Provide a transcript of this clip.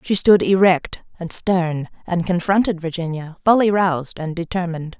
She stood erect and stern and confronted Virginia, fully roused and determined.